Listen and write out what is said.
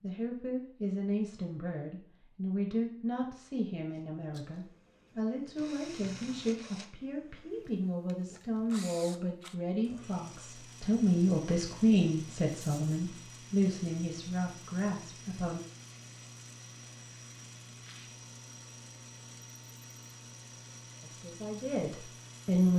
The hoopoe is an eastern bird, and we do not see him in America. A little later he should appear peeping over the stone wall with Reddy Fox. "Tell me of this queen," said Solomon, loosening his rough grasp upon as I did. And